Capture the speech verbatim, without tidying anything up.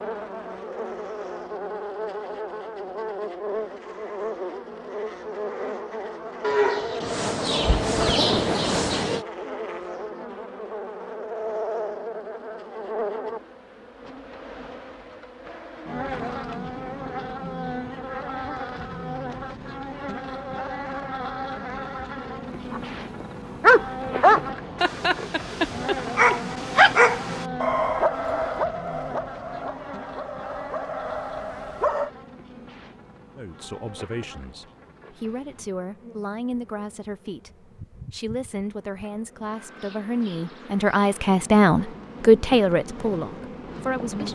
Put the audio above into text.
Notes or observations. He read it to her, lying in the grass at her feet. She listened with her hands clasped over her knee and her eyes cast down. Good tailor it, Pollock, for it was wished